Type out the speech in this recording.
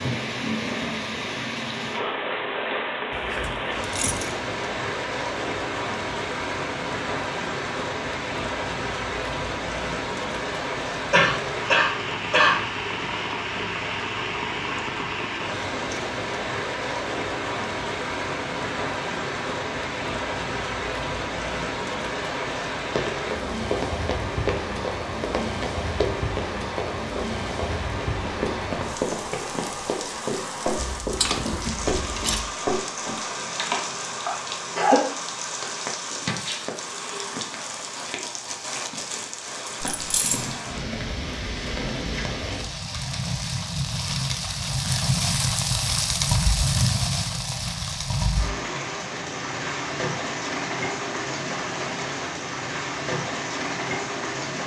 (no speech)